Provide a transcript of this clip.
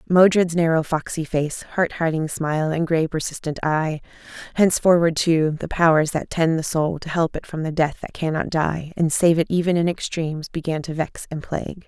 Modred's narrow, foxy face, heart-hiding smile, and gray, persistent eye. Henceforward, too, the powers that tend the soul to help it from the death that cannot die, and save it even in extremes, began to vex and plague.